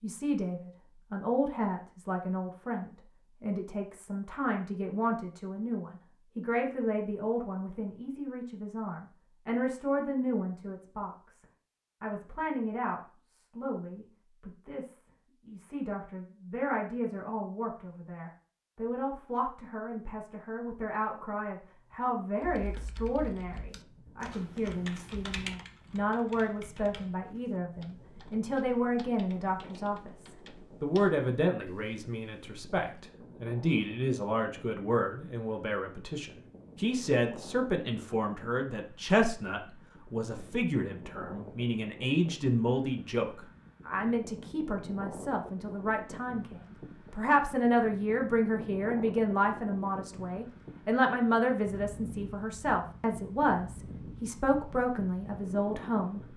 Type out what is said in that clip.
You see, David, an old hat is like an old friend, and it takes some time to get wonted to a new one. He gravely laid the old one within easy reach of his arm, and restored the new one to its box. I was planning it out, slowly, but you see, Doctor, their ideas are all warped over there. They would all flock to her and pester her with their outcry of how very extraordinary. I can hear them and see them now. Not a word was spoken by either of them until they were again in the doctor's office. The word evidently raised me in its respect, and indeed it is a large good word and will bear repetition. He said the serpent informed her that chestnut was a figurative term meaning an aged and moldy joke. I meant to keep her to myself until the right time came. Perhaps in another year bring her here and begin life in a modest way, and let my mother visit us and see for herself. As it was, he spoke brokenly of his old home,